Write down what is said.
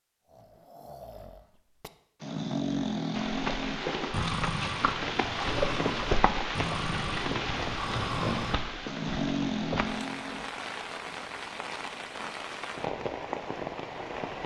(no speech)